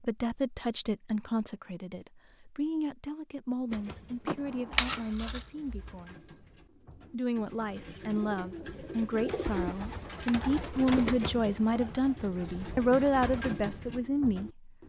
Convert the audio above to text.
The death had touched it and consecrated it, bringing out delicate moldings and purity of outline never seen before. Doing what life and love and great sorrow and deep womanhood joys might have done for Ruby, I wrote it out of the best that was in me,